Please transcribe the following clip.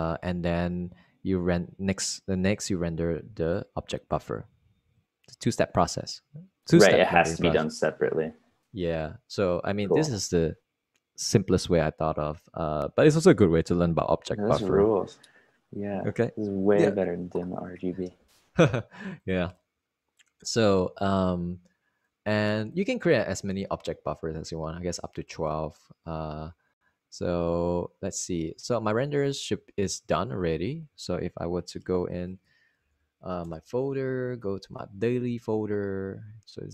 and then you next you render the object buffer. It's a two-step process. It has to be done separately. Yeah. So I mean, This is the simplest way I thought of, but it's also a good way to learn about object buffer rules. Yeah. Okay. This is way better than RGB. Yeah. So and you can create as many object buffers as you want. I guess up to 12. So let's see. So my renders is done already. So if I were to go in my folder, go to my daily folder. So